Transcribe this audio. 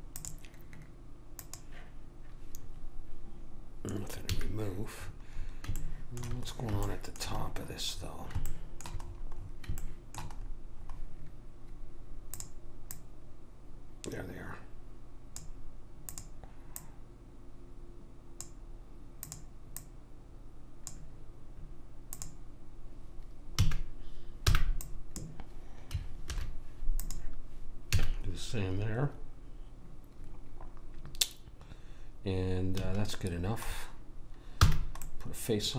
I'm going to remove. What's going on at the top of this though? There they are. Do the same there. And that's good enough. Put a face